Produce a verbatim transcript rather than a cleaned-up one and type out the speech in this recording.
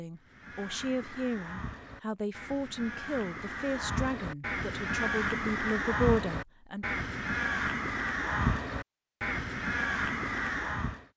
or she of hearing how they fought and killed the fierce dragon that had troubled the people of the border, and